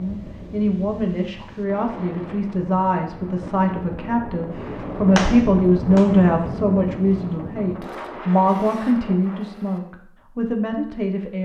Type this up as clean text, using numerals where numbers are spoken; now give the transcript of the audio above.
any womanish curiosity to feast his eyes with the sight of a captive from a people he was known to have so much reason to hate, Magua continued to smoke. With a meditative air